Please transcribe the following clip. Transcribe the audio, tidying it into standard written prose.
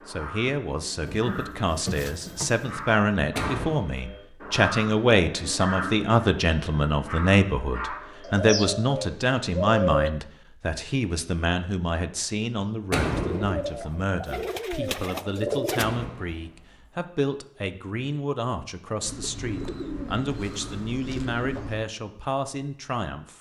So here was Sir Gilbert Carstairs, 7th Baronet, before me, chatting away to some of the other gentlemen of the neighbourhood, and there was not a doubt in my mind that he was the man whom I had seen on the road the night of the murder. People of the little town of Brieg have built a greenwood arch across the street, under which the newly married pair shall pass in triumph